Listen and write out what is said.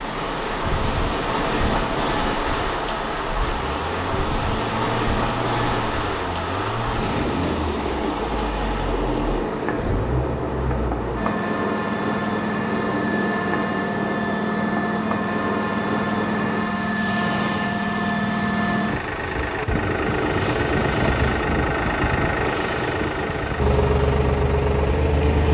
(no speech)